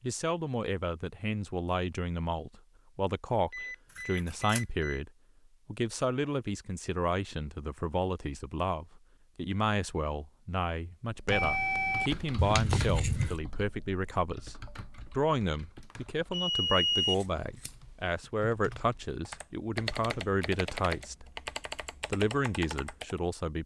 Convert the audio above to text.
It is seldom or ever that hens will lay during the moult, while the cock, during the same period, will give so little of his consideration to the frivolities of love, that you may as well, nay, much better, keep him by himself till he perfectly recovers. Drawing them, be careful not to break the gall-bag, as wherever it touches, it would impart a very bitter taste. The liver and gizzard should also be